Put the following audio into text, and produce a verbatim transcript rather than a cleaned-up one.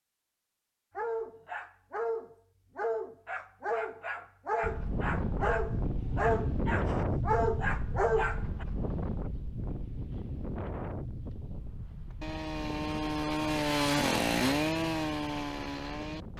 (no speech)